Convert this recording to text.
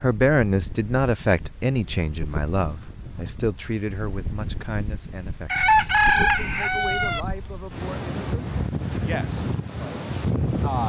Her barrenness did not effect any change in my love. I still treated her with much kindness and affection. You can take away the life of a poor innocent? Yes.